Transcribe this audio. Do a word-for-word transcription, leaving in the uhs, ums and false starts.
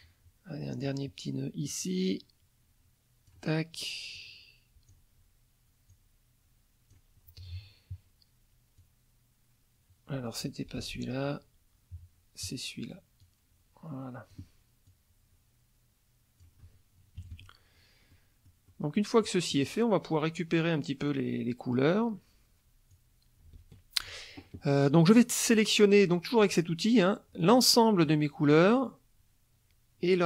Allez, un dernier petit nœud ici. Tac. Alors c'était pas celui-là, c'est celui-là. Voilà. Donc une fois que ceci est fait, on va pouvoir récupérer un petit peu les, les couleurs. Euh, donc je vais sélectionner, donc toujours avec cet outil, hein, l'ensemble de mes couleurs et leur